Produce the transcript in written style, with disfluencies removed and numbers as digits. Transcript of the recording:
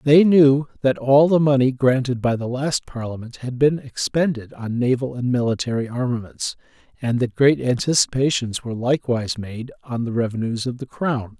They knew that all the money granted by the last Parliament had been expended on naval and military armaments, and that great anticipations were likewise made on the revenues of the Crown.